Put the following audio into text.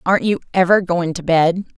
Aren't you ever going to bed?